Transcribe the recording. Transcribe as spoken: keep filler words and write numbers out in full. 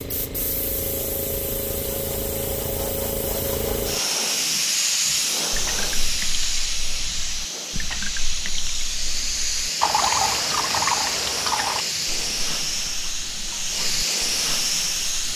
(no speech)